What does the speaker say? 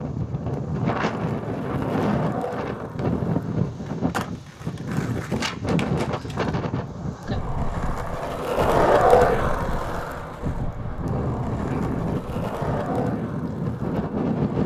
(no speech)